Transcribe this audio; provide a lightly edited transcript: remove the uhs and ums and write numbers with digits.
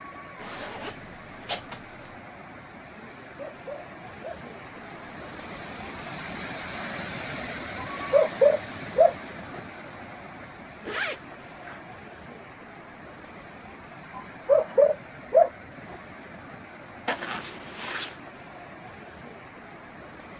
(no speech)